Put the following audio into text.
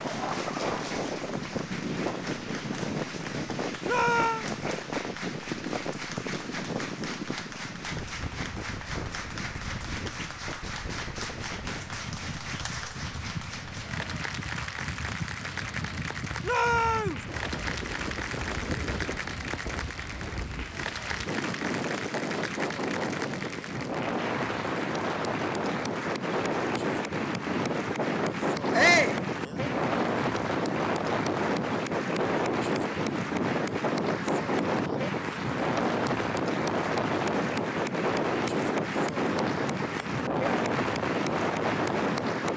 (no speech)